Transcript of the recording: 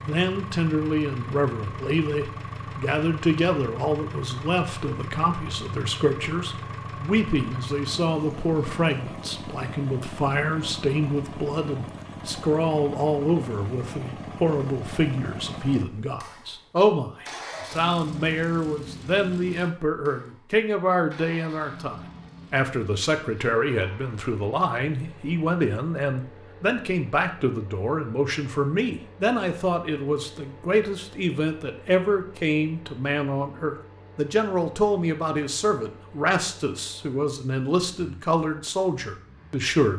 Then, tenderly and reverently, they gathered together all that was left of the copies of their scriptures, weeping as they saw the poor fragments, blackened with fire, stained with blood, and scrawled all over with the horrible figures of heathen gods. Oh my! Sound Mayor was then the emperor and king of our day and our time. After the secretary had been through the line, he went in and then came back to the door and motioned for me. Then I thought it was the greatest event that ever came to man on earth. The general told me about his servant, Rastus, who was an enlisted colored soldier. Assured